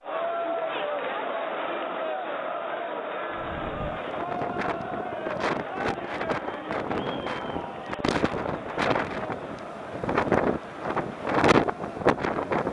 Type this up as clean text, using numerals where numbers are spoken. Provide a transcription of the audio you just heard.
(no speech)